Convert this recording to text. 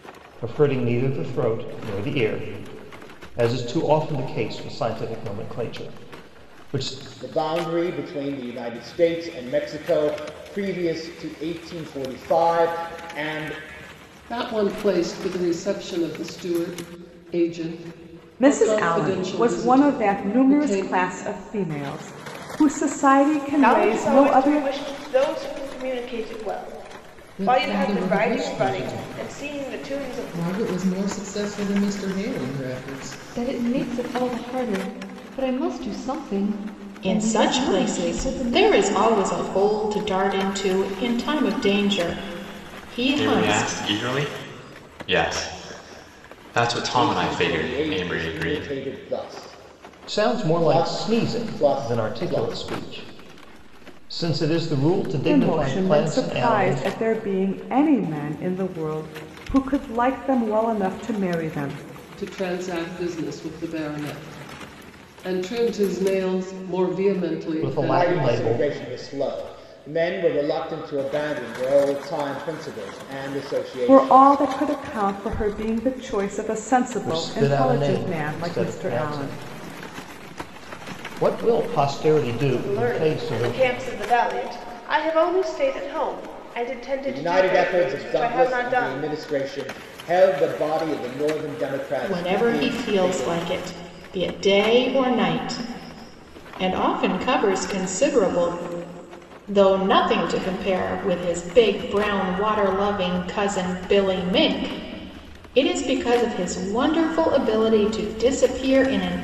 of hurting neither the throat nor the ear, as is too often the case with scientific nomenclature. The boundary between the United States and Mexico previous to 1845, and that one place for the reception of the steward, agent. Mrs. Allen was one of that numerous class of females whose society can raise no other... Those who communicated well. While you have the writers running and singing the tunes of... Margaret was more successful than Mr. Hale in her efforts. That it makes it all the harder, but I must do something. In such places, there is always a hole to dart into in time of danger. He asked eagerly. Yes. That's what Tom and I figured, Amory agreed. Sounds more like sneezing than articulate speech. Since it is the rule to dignify plants and animals... surprised at there being any man in the world who could like them well enough to marry them. To transact business with the baronet. And trimmed his nails more vehemently with a Latin label. Immigration was slow. Men were reluctant to abandon their old-time principles and associations. Were all that could account for her being the choice of a sensible, intelligent man like Mr. Allen. What will posterity do in the face of the camps of the valiant? I have always stayed at home and intended to united efforts of Douglas and the administration held the body of the Northern Democrats whenever he feels like it, be it day or night, and often covers considerable, though nothing to compare with his big, brown, water-loving cousin Billy Mink. It is because of his wonderful ability to disappear in an